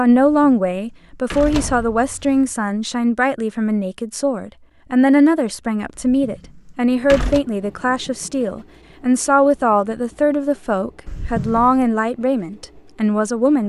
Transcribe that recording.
no long way before he saw the westering sun shine brightly from a naked sword, and then another sprang up to meet it, and he heard faintly the clash of steel, and saw withal that the third of the folk had long and light raiment, and was a woman